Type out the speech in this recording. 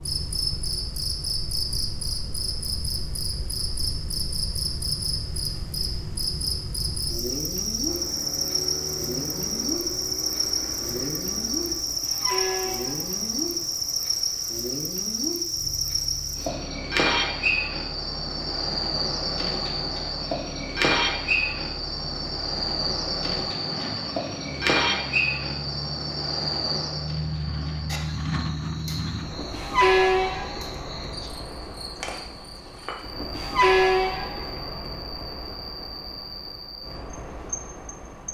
(no speech)